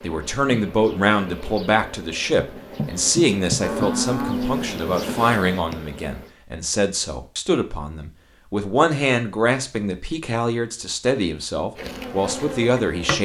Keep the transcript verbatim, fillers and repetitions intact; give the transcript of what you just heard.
They were turning the boat round to pull back to the ship, and seeing this I felt some compunction about firing on them again, and said so. Stood upon them, with one hand grasping the peak halyards to steady himself, whilst with the other he